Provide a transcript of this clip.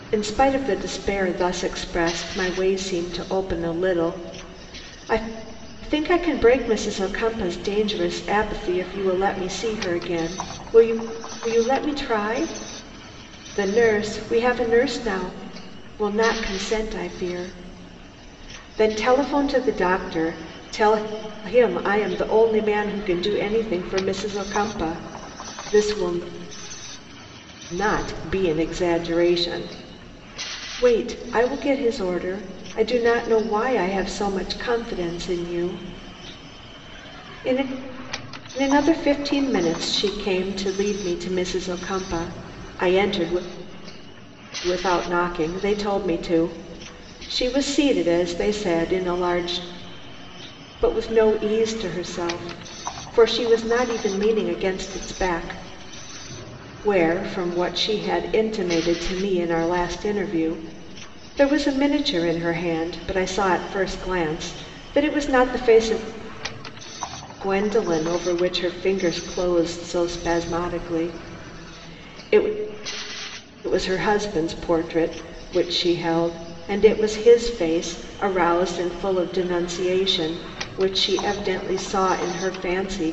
In spite of the despair thus expressed, my way seemed to open a little. "I think I can break Mrs. Ocumpaugh's dangerous apathy if you will let me see her again. Will you let me try? The nurse, we have a nurse now, will not consent, I fear." "Then telephone to the doctor. Tell him I am the only man who can do anything for Mrs. Ocumpaugh. This will not be an exaggeration." "Wait, I will get his order. I do not know why I have so much confidence in you." In another 15 minutes she came to lead me to Mrs. Ocumpaugh. I entered without knocking. They told me to. She was seated, as they said, in a large, but with no ease to herself, for she was not even leaning against its back, where, from what she had intimated to me in our last interview, there was a miniature in her hand, but I saw at first glance that it was not the face of Gwendolen over which her fingers closed so spasmodically. It was her husband's portrait which she held, and it was his face, aroused and full of denunciation, which she evidently saw in her fancy